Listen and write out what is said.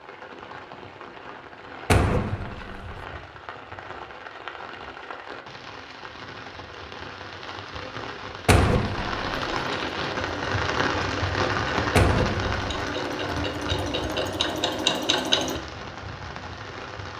(no speech)